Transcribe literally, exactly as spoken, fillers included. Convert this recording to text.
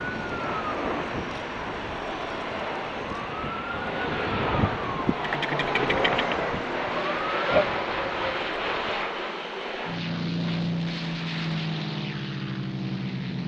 (no speech)